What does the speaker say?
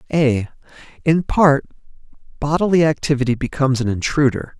A. In part, bodily activity becomes an intruder.